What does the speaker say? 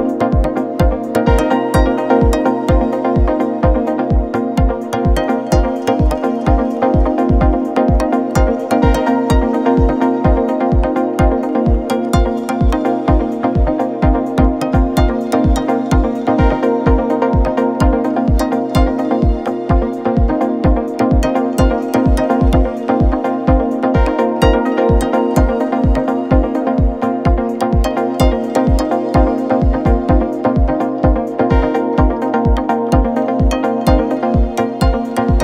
(no speech)